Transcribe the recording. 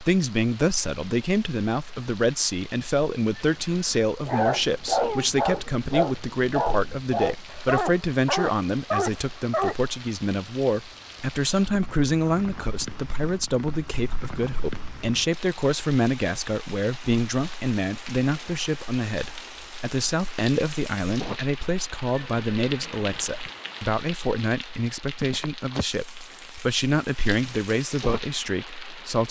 Things being thus settled, they came to the mouth of the Red Sea, and fell in with 13 sail of more ships, which they kept company with the greater part of the day, but afraid to venture on them, as they took them for Portuguese men of war. After some time cruising along the coast, the pirates doubled the Cape of Good Hope, and shaped their course for Madagascar, where, being drunk and mad, they knocked their ship on the head, at the south end of the island, at a place called by the natives Alexa, about a fortnight in expectation of the ship, but she not appearing, they raised the boat a streak, salted